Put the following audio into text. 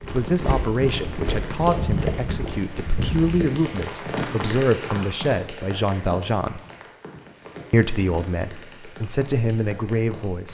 It was this operation which had caused him to execute the peculiar movements observed from the shed by Jean Valjean. He drew near to the old man, and said to him in a grave voice:—